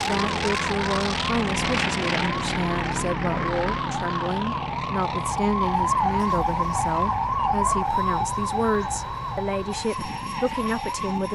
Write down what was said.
"That which your royal highness wishes me to understand," said Raoul, trembling, notwithstanding his command over himself, as he pronounced these words. The ladyship, looking up at him with